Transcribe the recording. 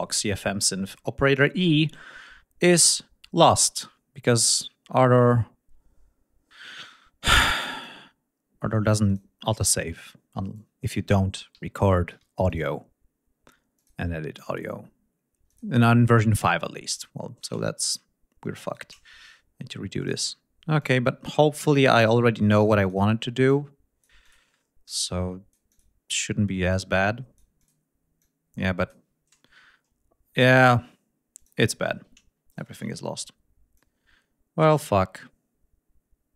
OxyFM synth operator E is lost because Ardour doesn't autosave if you don't record audio and edit audio. And on version 5 at least. Well, so we're fucked. I need to redo this. Okay, but hopefully I already know what I wanted to do. So it shouldn't be as bad. Yeah, but yeah, it's bad. Everything is lost. Well, fuck.